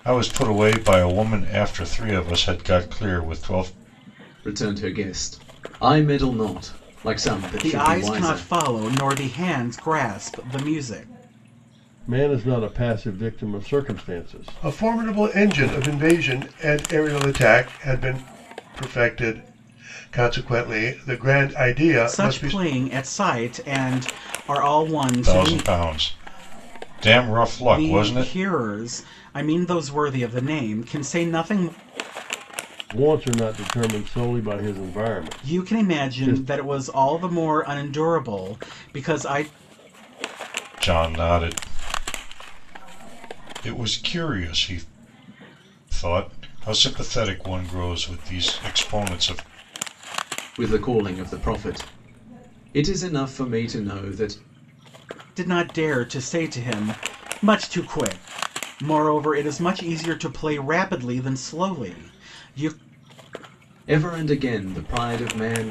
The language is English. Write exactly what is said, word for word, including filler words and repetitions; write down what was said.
I was put away by a woman after three of us had got clear with twelve... returned her guest. I meddle not, like some that should be wiser. The eyes cannot follow, nor the hands grasp the music. Man is not a passive victim of circumstances. A formidable engine of invasion and aerial attack had been perfected. Consequently, the grand idea Such must be... playing at sight and are all one... Thousand pounds. Damn rough luck, the wasn't it? The hearers, I mean those worthy of the name, can say nothing... Wants are not determined solely by his environment. You can imagine Just... that it was all the more unendurable, because I... John nodded. It was curious, he thought, how sympathetic one grows with these exponents of... with the calling of the prophet. It is enough for me to know that... did not dare to say to him, much too quick. Moreover, it is much easier to play rapidly than slowly. You... Ever and again the pride of man